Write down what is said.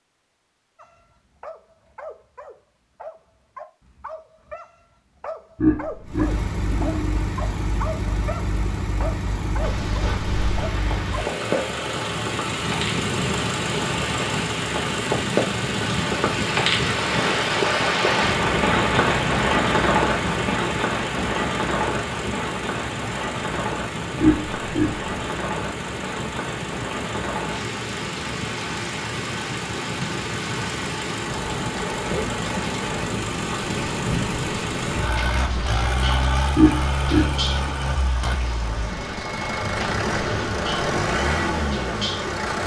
(no speech)